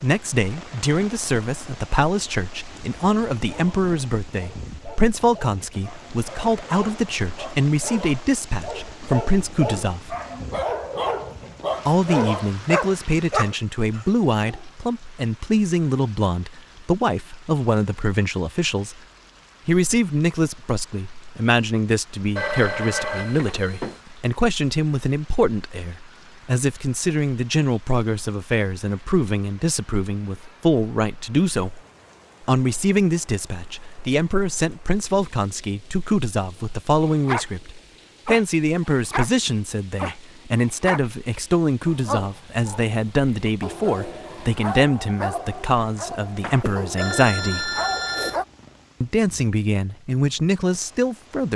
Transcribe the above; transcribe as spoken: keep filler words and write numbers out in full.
Next day, during the service at the palace church in honor of the emperor's birthday, Prince Volkonsky was called out of the church and received a dispatch from Prince Kutuzov. All the evening, Nicholas paid attention to a blue-eyed, plump, and pleasing little blonde, the wife of one of the provincial officials. He received Nicholas brusquely, imagining this to be characteristically military, and questioned him with an important air, as if considering the general progress of affairs and approving and disapproving with full right to do so. On receiving this dispatch, the emperor sent Prince Volkonsky to Kutuzov with the following rescript. "Fancy the emperor's position," said they, and instead of extolling Kutuzov as they had done the day before, they condemned him as the cause of the emperor's anxiety. Dancing began, in which Nicholas still further